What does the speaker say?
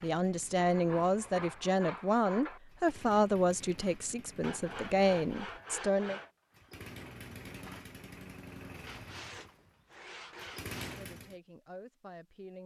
The understanding was that if Janet won, her father was to take 6pence of the gain. Sternly taking oath by appealing